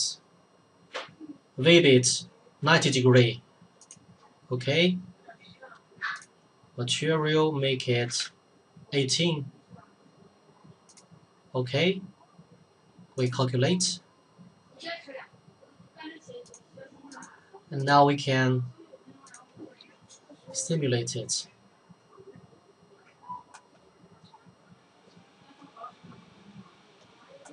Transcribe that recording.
vivid 90°. Okay. Material, make it 18. Okay. We calculate. And now we can simulate it.